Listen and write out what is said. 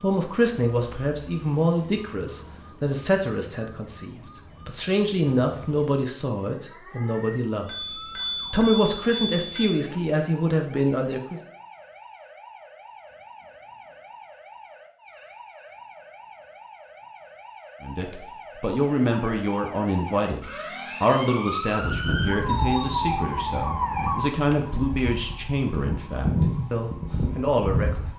form of christening was perhaps even more ludicrous than the satirist had conceived, but strangely enough nobody saw it and nobody laughed. Tommy was christened as seriously as he would have been under a Dick, but you'll remember you're uninvited. Our little establishment here contains a secret or so. It's a kind of Bluebeard's chamber, in fact. And all were recognized.